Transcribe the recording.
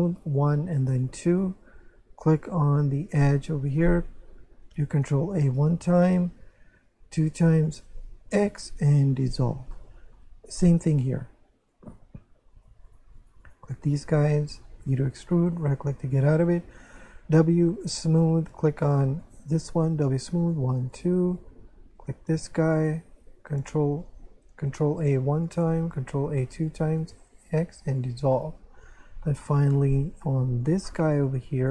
1 and then 2. Click on the edge over here. Do Control A 1 time, 2 times, X, and dissolve. Same thing here. Click these guys, E to extrude, right click to get out of it. W smooth, click on this one, W smooth, 1, 2. Click this guy, Control A 1 time, Control A 2 times, X, and dissolve. And finally on this guy over here,